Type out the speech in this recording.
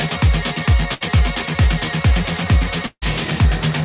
(no speech)